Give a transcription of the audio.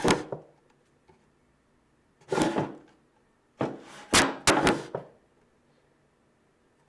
(no speech)